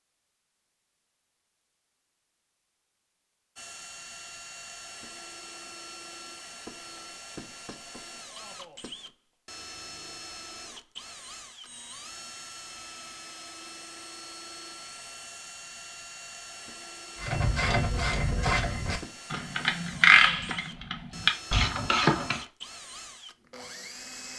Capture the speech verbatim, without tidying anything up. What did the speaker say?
(no speech)